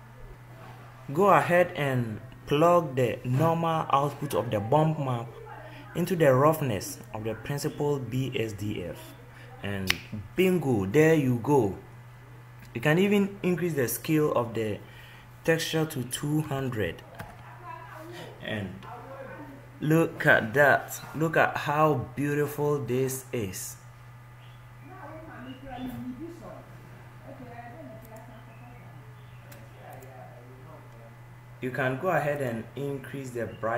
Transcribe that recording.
Go ahead and plug the normal output of the bump map into the roughness of the principal BSDF, and bingo, there you go. You can even increase the scale of the texture to 200, and look at that. Look at how beautiful this is. You can go ahead and increase the brightness